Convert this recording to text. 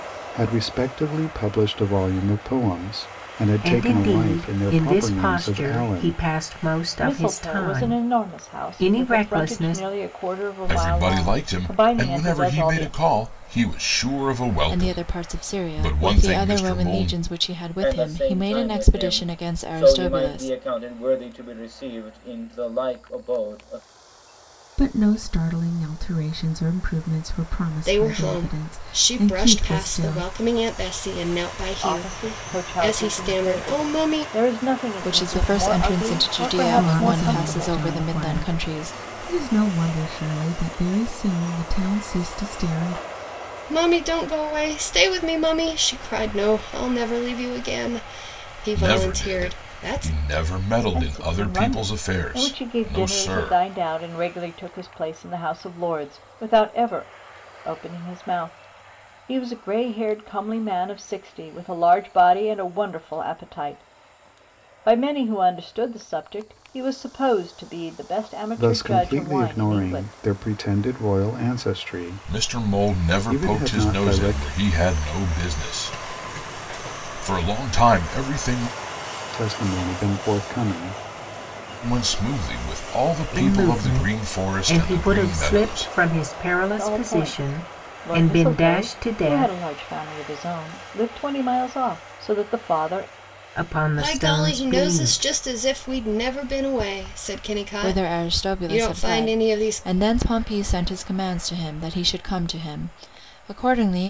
had respectively published a volume of poems, and had taken a wife in their proper names of Allen. He passed most of his time. Was an enormous house. Any recklessness. Everybody liked him, and whenever he made a call, he was sure of a welcome. And the other parts of Syria, but with the other Roman legions which he had with him, he made an expedition against Aristobulus. But no startling alterations or improvements were promised. They were home. She brushed past the welcoming Aunt Bessie and knelt by Hugh as he stammered, "Oh, Mummy!" There is nothing. Which is the first entrance into Judea when one passes over the midland countries. It is no wonder, surely, that very soon the town ceased to stare. "Mummy, don't go away. Stay with me, Mummy." She cried, "No, I'll never leave you again." He volunteered. He never meddled in other people's affairs. In which he gave dinners and dined out and regularly took his place in the House of Lords, without ever opening his mouth. He was a gray-haired, comely man of 60, with a large body and a wonderful appetite. By many who understood the subject, he was supposed to be the best amateur judge of wine in England. Their pretended royal ancestry. Mr. Mole never poked his nose in where he had no business. For a long time, everything testimony been forthcoming, went smoothly with all the people of the Green Forest and he would have slipped from his perilous position and been dashed to death. He had a large family of his own, lived 20 miles off, so that the father upon the stones. "By golly, he knows us just as if we'd never been away," said Kennicott. Whither Aristobulus you don't find any of these. And thence Pompey sent his commands to him that he should come to him. Accordingly,